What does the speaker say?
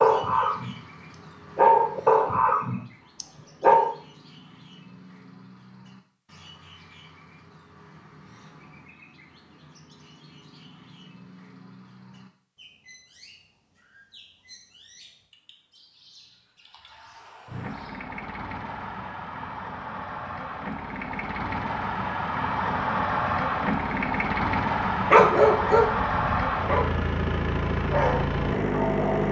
(no speech)